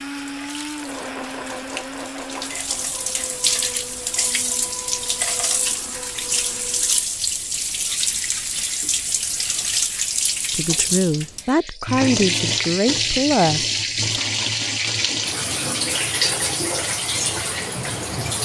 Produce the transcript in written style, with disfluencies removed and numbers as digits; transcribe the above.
To be true, that kind is a great puller.